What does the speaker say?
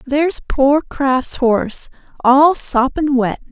There's poor Kraft's horse, all soppin' wet.